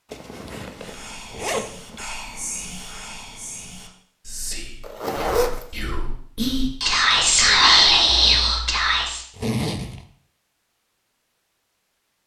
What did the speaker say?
(no speech)